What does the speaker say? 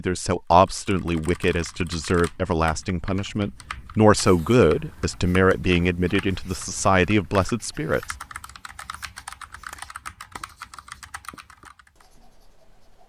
neither so obstinately wicked as to deserve everlasting punishment, nor so good as to merit being admitted into the society of blessed spirits.